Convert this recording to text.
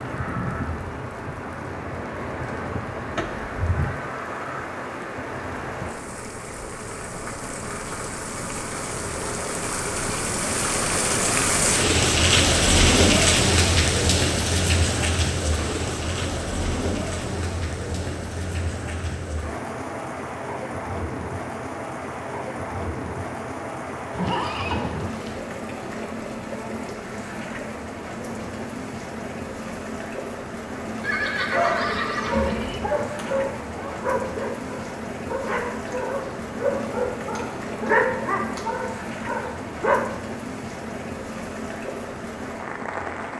(no speech)